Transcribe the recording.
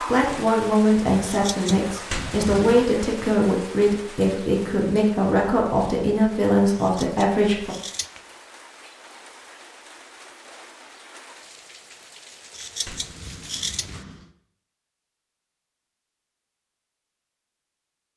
Let one moment accept the next is the way the taker would read if it could make a record of the inner feelings of the average person.